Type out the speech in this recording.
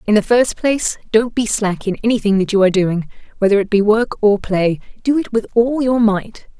In the first place, don't be slack in anything that you are doing. Whether it be work or play, do it with all your might.